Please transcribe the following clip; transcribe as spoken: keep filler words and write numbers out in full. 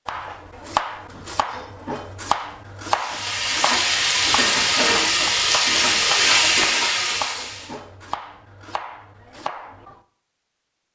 (no speech)